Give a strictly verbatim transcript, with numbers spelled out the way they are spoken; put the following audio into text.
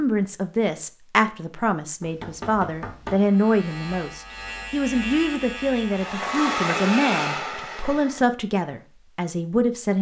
remembrance of this after the promise made to his father that had annoyed him the most. He was imbued with a feeling that it behooved him as a man to pull himself together, as he would have said